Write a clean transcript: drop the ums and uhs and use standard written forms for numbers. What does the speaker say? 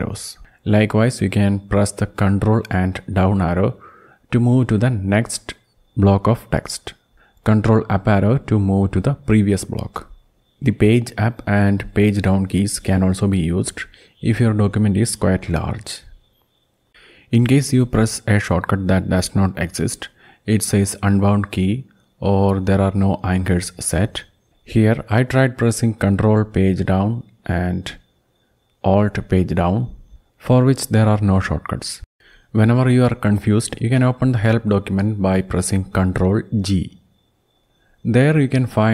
arrows. Likewise, you can press the Ctrl and down arrow to move to the next block of text. Ctrl up arrow to move to the previous block. The page up and page down keys can also be used if your document is quite large. In case you press a shortcut that does not exist, it says unbound key or there are no anchors set. Here I tried pressing Ctrl page down and Alt page down, for which there are no shortcuts. Whenever you are confused, you can open the help document by pressing Ctrl G. There you can find